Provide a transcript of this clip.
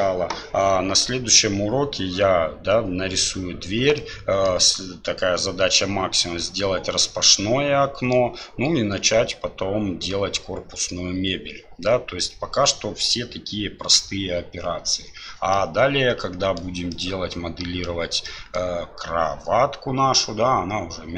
А на следующем уроке я нарисую дверь. Такая задача максимум: сделать распашное окно, ну и начать потом делать корпусную мебель. То есть пока что все такие простые операции. А далее, когда будем делать, моделировать кроватку нашу, она уже